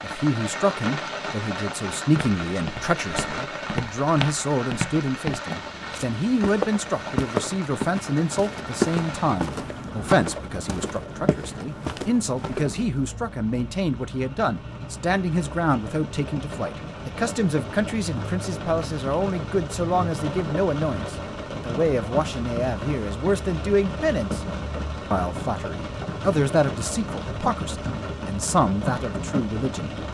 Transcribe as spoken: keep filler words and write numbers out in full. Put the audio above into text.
But he who struck him, though he did so sneakingly and treacherously, had drawn his sword and stood and faced him. Then he who had been struck would have received offense and insult at the same time. Offense because he was struck treacherously, insult because he who struck him maintained what he had done, standing his ground without taking to flight. The customs of countries and princes' palaces are only good so long as they give no annoyance. The way of washing they have here is worse than doing penance. Vile flattery, others that of deceitful hypocrisy, and some that of a true religion.